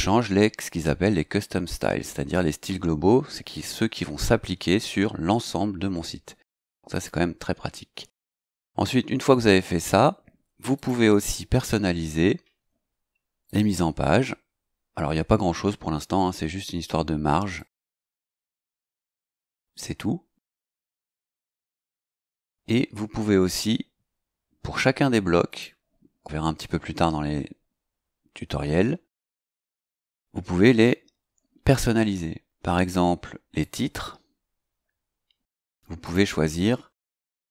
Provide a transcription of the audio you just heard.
change ce qu'ils appellent les custom styles, c'est-à-dire les styles globaux, c'est ceux qui vont s'appliquer sur l'ensemble de mon site. Ça, c'est quand même très pratique. Ensuite, une fois que vous avez fait ça, vous pouvez aussi personnaliser les mises en page. Alors, il n'y a pas grand-chose pour l'instant, hein, c'est juste une histoire de marge. C'est tout. Et vous pouvez aussi, pour chacun des blocs, on verra un petit peu plus tard dans les tutoriels, vous pouvez les personnaliser. Par exemple, les titres, vous pouvez choisir